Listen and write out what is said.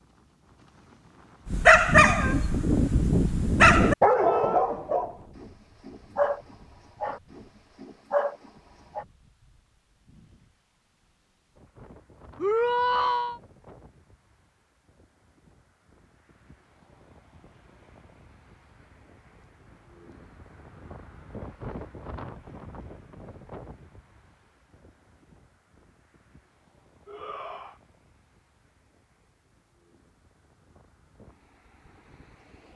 (no speech)